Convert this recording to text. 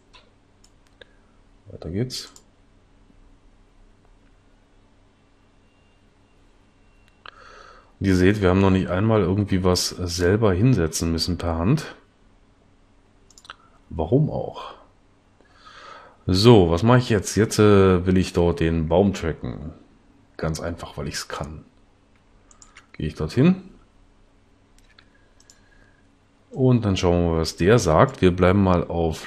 Weiter geht's. Und ihr seht, wir haben noch nicht einmal irgendwie was selber hinsetzen müssen per Hand. Warum auch? So, was mache ich jetzt? Jetzt will ich dort den Baum tracken. Ganz einfach, weil ich es kann. Gehe ich dorthin. Und dann schauen wir mal, was der sagt. Wir bleiben mal auf